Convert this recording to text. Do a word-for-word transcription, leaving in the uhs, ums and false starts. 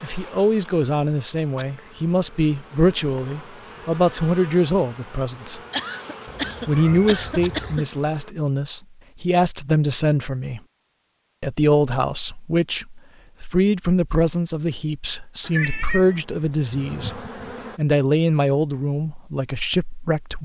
If he always goes on in the same way, he must be, virtually, about two hundred years old at present. When he knew his state in his last illness, he asked them to send for me. At the old house, which, freed from the presence of the heaps, seemed purged of a disease, and I lay in my old room like a shipwrecked